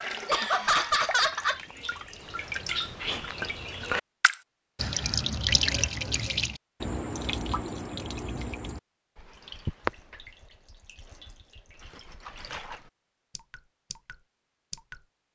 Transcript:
(no speech)